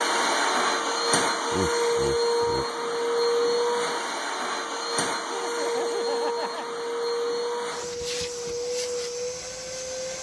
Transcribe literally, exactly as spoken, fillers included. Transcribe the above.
(no speech)